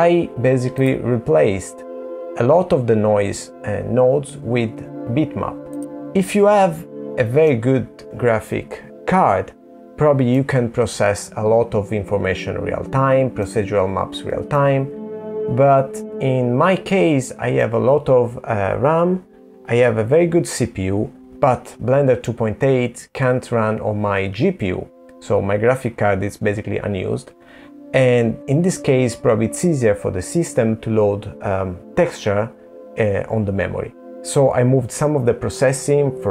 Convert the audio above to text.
I basically replaced a lot of the noise nodes with bitmap. If you have a very good graphic card, probably you can process a lot of information real time, procedural maps real time, but in my case I have a lot of RAM, I have a very good CPU, but Blender 2.8 can't run on my GPU, so my graphic card is basically unused. And in this case, probably it's easier for the system to load texture on the memory. So I moved some of the processing